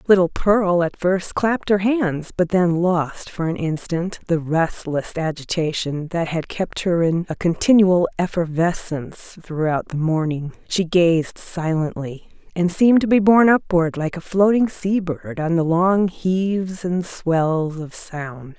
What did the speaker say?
Little Pearl at first clapped her hands, but then lost for an instant the restless agitation that had kept her in a continual effervescence throughout the morning. She gazed silently, and seemed to be borne upward like a floating seabird on the long heaves and swells of sound.